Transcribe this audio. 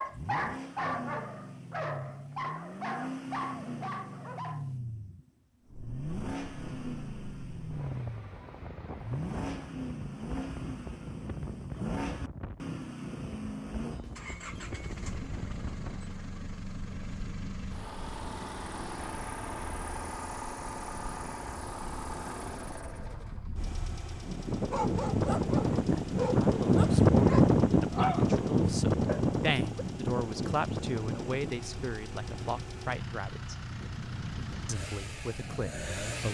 Bang! The door was clapped to, and away they scurried like a flock of frightened rabbits. Simply, with a click,